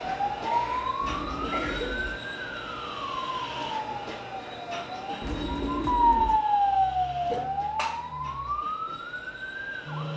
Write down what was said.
(no speech)